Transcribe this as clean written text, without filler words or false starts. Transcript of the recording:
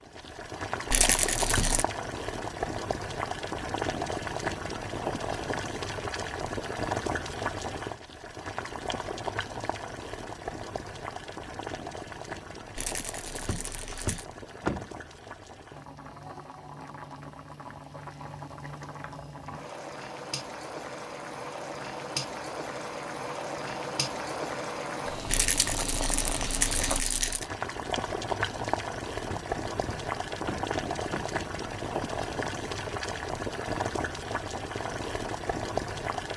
(no speech)